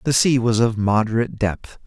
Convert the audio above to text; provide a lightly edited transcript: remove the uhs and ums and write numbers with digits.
The sea was of moderate depth,